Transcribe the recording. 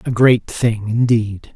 A great thing indeed.